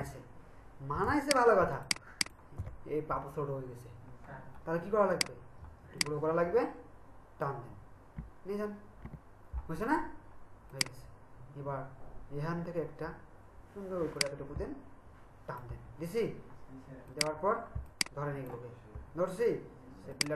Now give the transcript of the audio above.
মানাইছে ভালো কথা, এই বাবু ছোট হয়ে গেছে, তাহলে কি করা লাগবে? টুকরো করা লাগবে, টান দেন, নিয়ে যান, বুঝছে না? হয়ে গেছে। এবার এখান থেকে একটা সুন্দর করে এতটুকু দেন, টান দেন, দিছি? দেওয়ার পর ধরেন এগুলোকে, ধরছি